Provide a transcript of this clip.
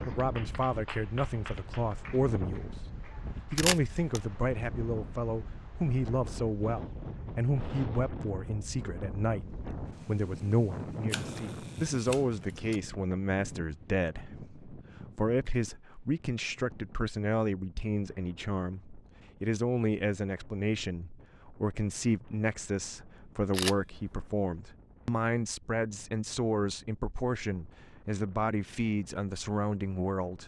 But Robin's father cared nothing for the cloth or the mules. He could only think of the bright, happy little fellow whom he loved so well, and whom he wept for in secret at night, when there was no one near to see. This is always the case when the master is dead. For if his reconstructed personality retains any charm, it is only as an explanation or conceived nexus for the work he performed. The mind spreads and soars in proportion as the body feeds on the surrounding world.